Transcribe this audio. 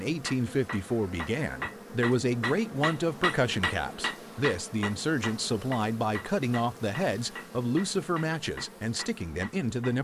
1854 began, there was a great want of percussion caps. This the insurgents supplied by cutting off the heads of lucifer matches and sticking them into the